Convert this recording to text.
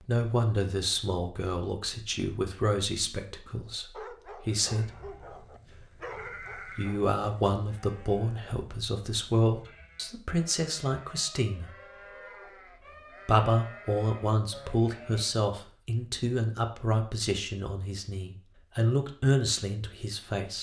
"No wonder this small girl looks at you with rosy spectacles," he said. "You are one of the born helpers of this world." "Is the princess like Christina?" Baba all at once pulled herself into an upright position on his knee and looked earnestly into his face.